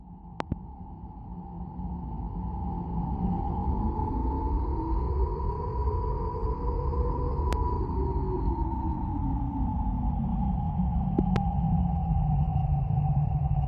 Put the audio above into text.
(no speech)